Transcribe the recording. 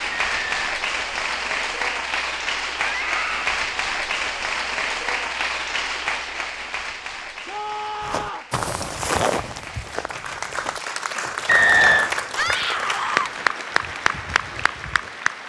(no speech)